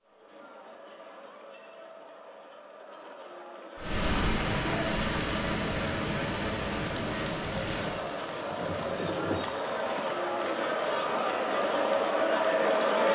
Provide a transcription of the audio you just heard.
(no speech)